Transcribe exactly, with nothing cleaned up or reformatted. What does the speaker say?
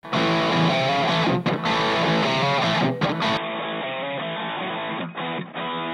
(no speech)